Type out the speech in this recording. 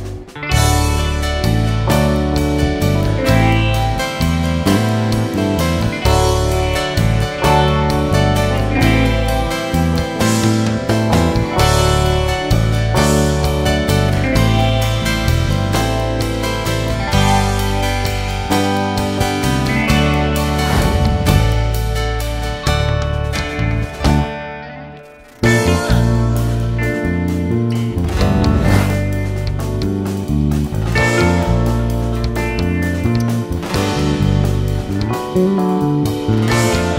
(no speech)